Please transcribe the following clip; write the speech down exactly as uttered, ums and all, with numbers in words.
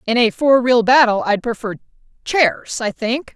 In a for-real battle, I'd prefer chairs, I think.